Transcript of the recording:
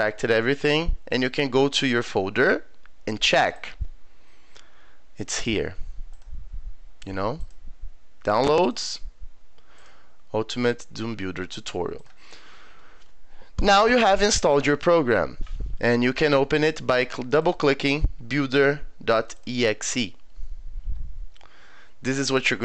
extracted everything, and you can go to your folder and check. It's here, you know, downloads, Ultimate Doom Builder tutorial. Now you have installed your program, and you can open it by double-clicking builder.exe. This is what you're